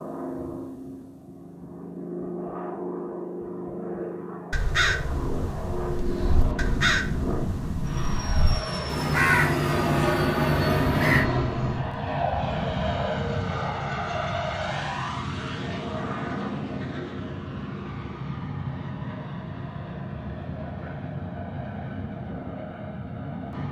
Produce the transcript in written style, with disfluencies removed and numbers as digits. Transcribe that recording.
(no speech)